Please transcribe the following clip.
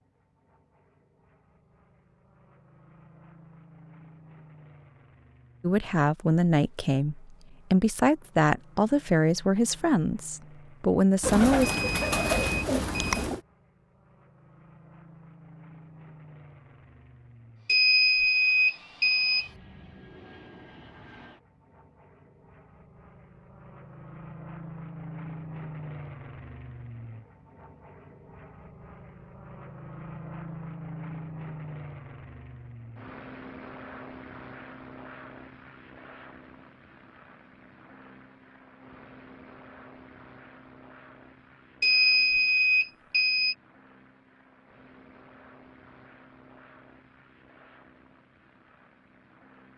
he would have when the night came, and besides that, all the fairies were his friends. But when the summer was...